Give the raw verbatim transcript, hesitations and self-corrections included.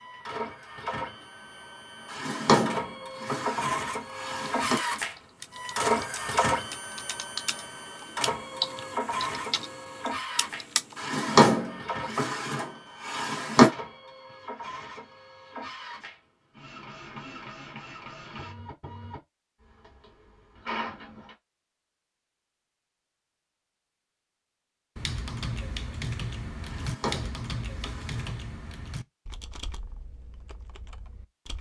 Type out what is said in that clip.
(no speech)